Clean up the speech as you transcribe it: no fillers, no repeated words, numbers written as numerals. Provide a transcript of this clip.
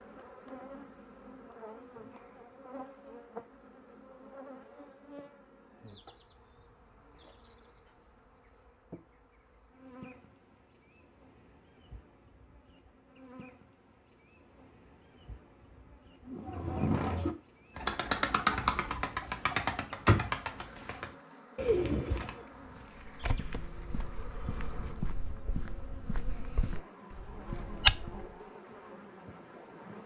(no speech)